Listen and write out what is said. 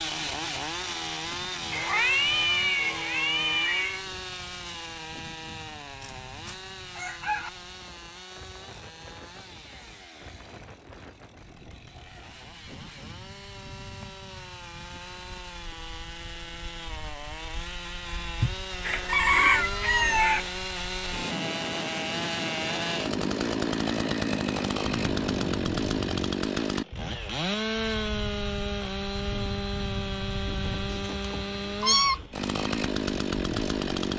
(no speech)